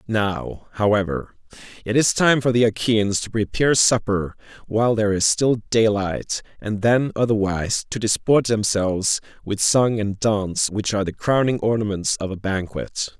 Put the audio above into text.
Now, however, it is time for the Achaeans to prepare supper while there is still daylight, and then otherwise to disport themselves with song and dance, which are the crowning ornaments of a banquet.